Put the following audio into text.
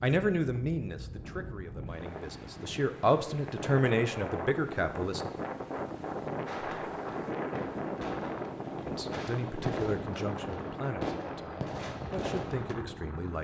I never knew the meanness, the trickery of the mining business, the sheer obstinate determination of the bigger capitalists at any particular conjunction of the planets at the time, but should think it extremely likely.